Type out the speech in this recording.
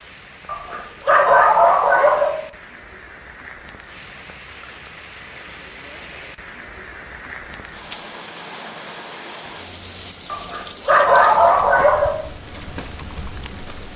(no speech)